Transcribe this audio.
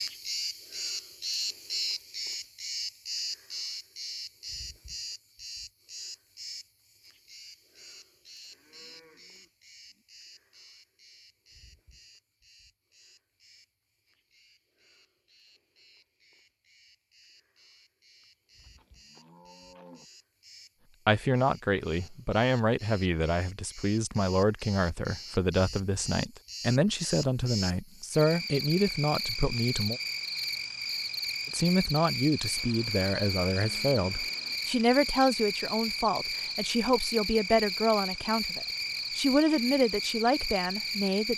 I fear not greatly, but I am right heavy that I have displeased my lord King Arthur for the death of this knight. And then she said unto the knight, Sir, it needeth not to put me to more. It seemeth not you to speed there as other has failed. She never tells you it's your own fault, and she hopes you'll be a better girl on account of it. She would have admitted that she liked Dan, nay, that